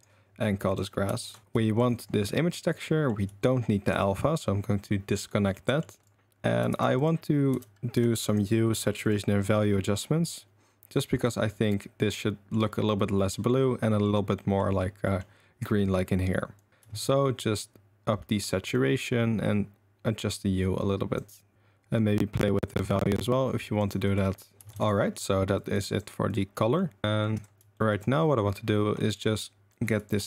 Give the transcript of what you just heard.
and call this grass. We want this image texture. We don't need the alpha, so I'm going to disconnect that. And I want to do some hue, saturation, and value adjustments, just because I think this should look a little bit less blue and a little bit more like green like in here. So just up the saturation and adjust the hue a little bit. And maybe play with the value as well if you want to do that. Alright, so that is it for the color. And right now what I want to do is just get this